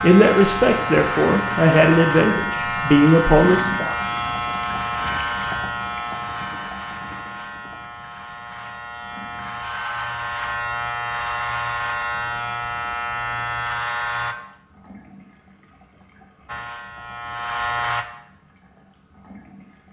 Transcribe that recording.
In that respect, therefore, I had an advantage, being upon the spot.